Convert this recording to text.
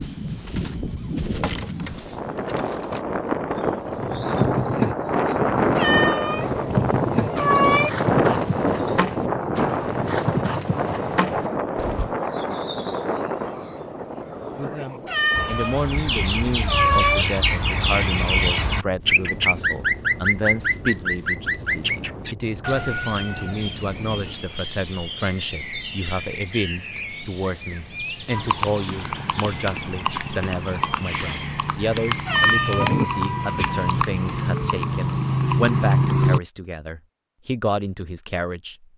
In the morning, the news of the death of the cardinal was spread through the castle, and then speedily reached the city. It is gratifying to me to acknowledge the fraternal friendship you have evinced towards me, and to call you, more justly than ever, my brother. The others, a little uneasy at the turn things had taken, went back to Paris together. He got into his carriage.